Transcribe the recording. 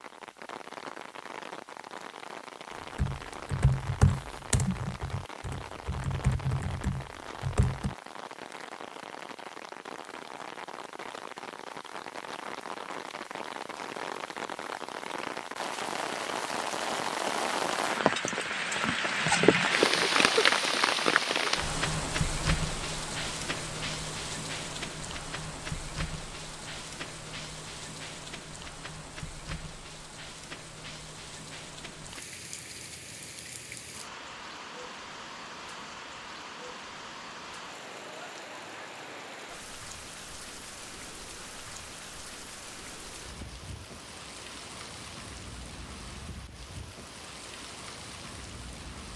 (no speech)